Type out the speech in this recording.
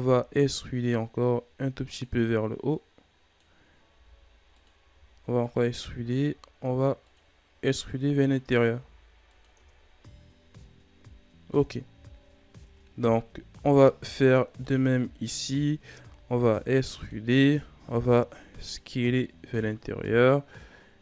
On va extruder encore un tout petit peu vers le haut. On va encore extruder. On va extruder vers l'intérieur. Ok. Donc, on va faire de même ici. On va extruder. On va scaler vers l'intérieur.